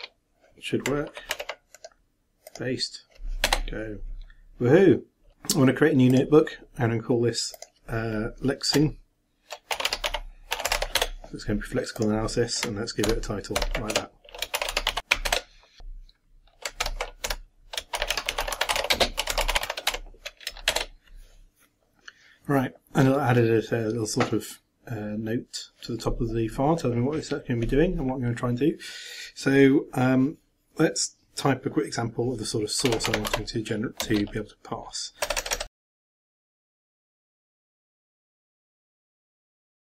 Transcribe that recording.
It should work. Paste. Go. Woohoo! I want to create a new notebook and I'll call this Lexing. So it's going to be lexical analysis, and let's give it a title like that. Right, and I added a little sort of note to the top of the file telling me what it's going to be doing and what I'm going to try and do. So let's type a quick example of the sort of source I'm wanting to be able to pass.